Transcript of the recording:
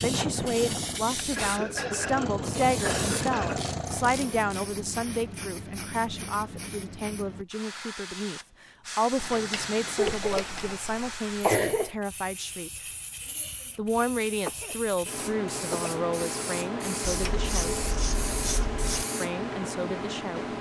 Then she swayed, lost her balance, stumbled, staggered, and fell, sliding down over the sun-baked roof and crashing off it through the tangle of Virginia Creeper beneath, all before the dismayed circle below could give a simultaneous, terrified shriek. The warm radiance thrilled through Savonarola's frame, and so did the shout.